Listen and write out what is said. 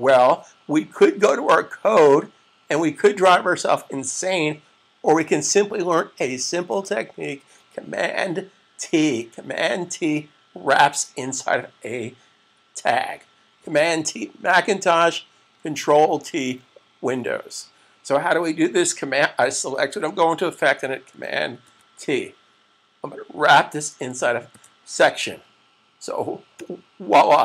Well, we could go to our code and we could drive ourselves insane, or we can simply learn a simple technique, Command T. Command T wraps inside of a tag. Command T Macintosh, Control T Windows. So how do we do this? I select what I'm going to effect and hit Command T. I'm going to wrap this inside of section. So voila.